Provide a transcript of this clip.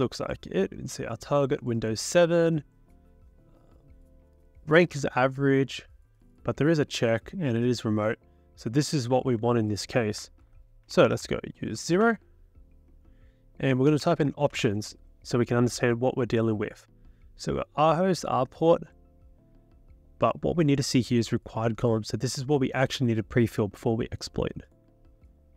looks like it. You can see our target, Windows 7. Rank is average, but there is a check and it is remote. So this is what we want in this case. So let's go use 0. And we're going to type in options so we can understand what we're dealing with. So we've got our host, our port, but what we need to see here is required columns. So this is what we actually need to pre-fill before we exploit.